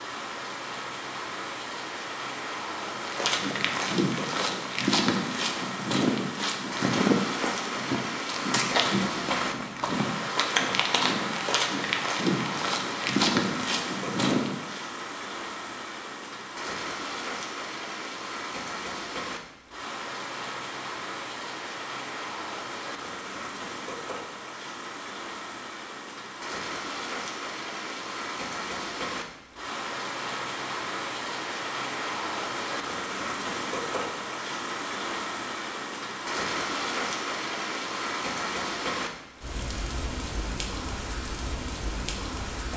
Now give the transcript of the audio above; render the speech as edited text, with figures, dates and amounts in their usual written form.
(no speech)